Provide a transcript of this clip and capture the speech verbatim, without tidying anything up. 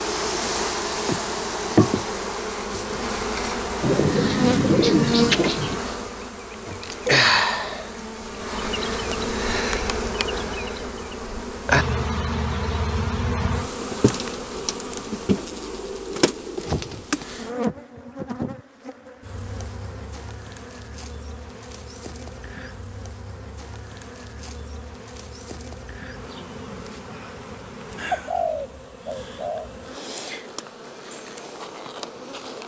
(no speech)